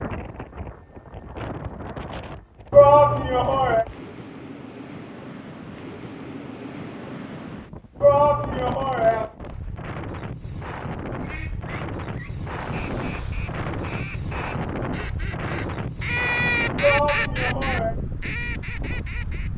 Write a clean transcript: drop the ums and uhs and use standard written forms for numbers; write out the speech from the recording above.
From your